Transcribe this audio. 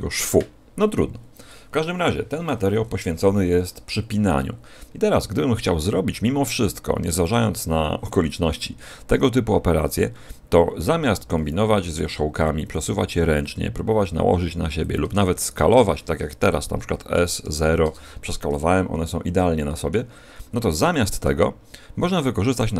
szwu. No trudno. W każdym razie ten materiał poświęcony jest przypinaniu. I teraz, gdybym chciał zrobić mimo wszystko, nie zważając na okoliczności, tego typu operacje, to zamiast kombinować z wierzchołkami, przesuwać je ręcznie, próbować nałożyć na siebie lub nawet skalować, tak jak teraz, na przykład S0 przeskalowałem, one są idealnie na sobie, no to zamiast tego można wykorzystać